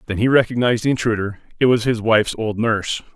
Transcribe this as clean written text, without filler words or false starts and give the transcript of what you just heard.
Then he recognized the intruder. It was his wife's old nurse.